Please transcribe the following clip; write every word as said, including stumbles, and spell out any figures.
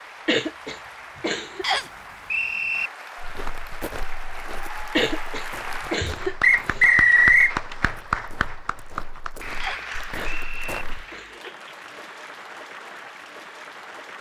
(no speech)